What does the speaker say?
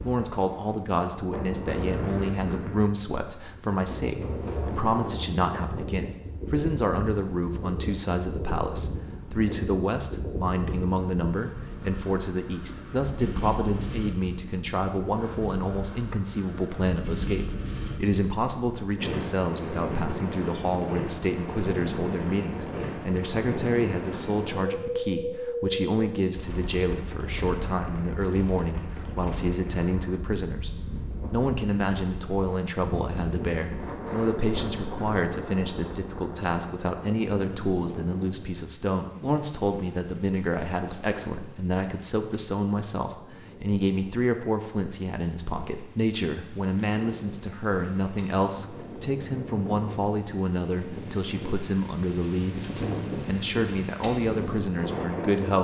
Lawrence called all the gods to witness that he had only had the room swept for my sake, and promised it should not happen again. Prisons are under the roof on 2 sides of the palace, 3 to the west, mine being among the number, and 4 to the east. Thus did Providence aid me to contrive a wonderful and almost inconceivable plan of escape. It is impossible to reach the cells without passing through the hall where the state inquisitors hold their meetings, and their secretary has the sole charge of the key, which he only gives to the jailer for a short time in the early morning whilst he is attending to the prisoners. No one can imagine the toil and trouble I had to bear, nor the patience required to finish this difficult task without any other tools than a loose piece of stone. Lawrence told me that the vinegar I had was excellent, and that I could soak the stone myself, and he gave me 3 or 4 flints he had in his pocket. Nature, when a man listens to her and nothing else, takes him from one folly to another till she puts him under the leads, and assured me that all the other prisoners were in good health